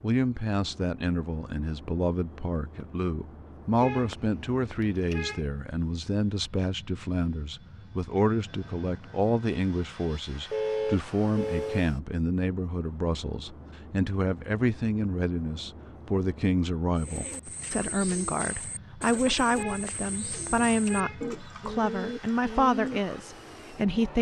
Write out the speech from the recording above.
William passed that interval in his beloved park at Loo. Marlborough spent 2 or 3 days there and was then dispatched to Flanders with orders to collect all the English forces, to form a camp in the neighborhood of Brussels, and to have everything in readiness for the king's arrival. Said Ermengarde, "I wish I wanted them, but I am not clever, and my father is, and he thinks